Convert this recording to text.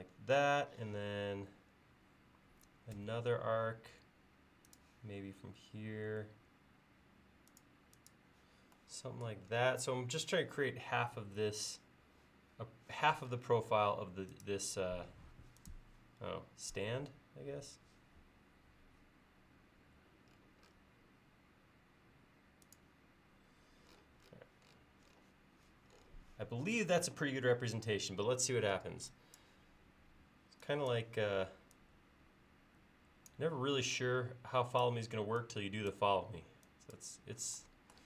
like that, and then another arc maybe from here, something like that. So I'm just trying to create half of this, half of the profile of this stand, I guess. I believe that's a pretty good representation, but let's see what happens. It's kind of like never really sure how follow me is going to work till you do the follow me. So it's